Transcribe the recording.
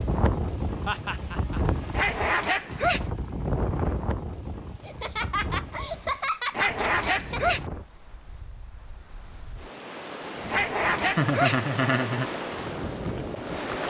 (no speech)